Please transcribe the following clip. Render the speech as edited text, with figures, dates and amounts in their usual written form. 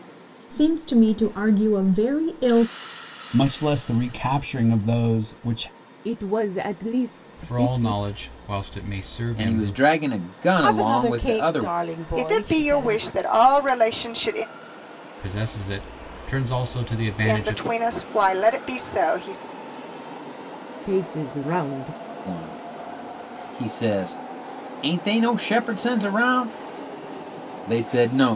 seems to me to argue a very ill, much less the recapturing of those which it was at least for all knowledge, whilst it may serve him. And he was dragging a gun along with the other. Darling boy, if it be your wish that all relation should possesses it, turns also to the advantage in between us, why let it be so. He paces around. He says, ain't they no shepherd sons around? They said no.